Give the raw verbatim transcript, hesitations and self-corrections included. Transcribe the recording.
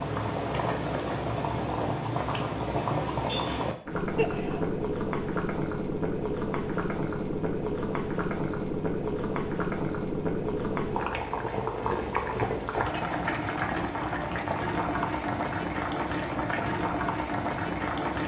(no speech)